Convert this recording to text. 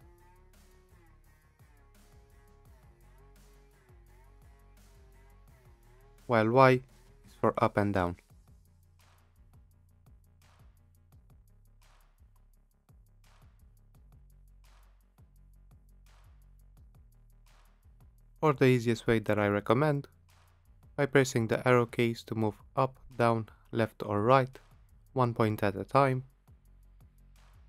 while Y is for up and down. Or the easiest way that I recommend, by pressing the arrow keys to move up, down, left or right, 1 point at a time.